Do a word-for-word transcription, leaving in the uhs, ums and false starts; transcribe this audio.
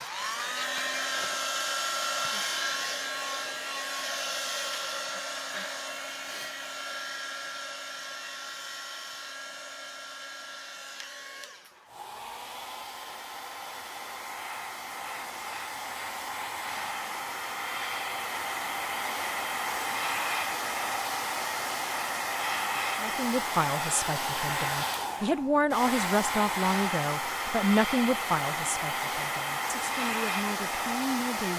Nothing would file his spike with him down. He had worn all his rust off long ago, but nothing would file his spike with him down. Its extremity of neither pain nor danger.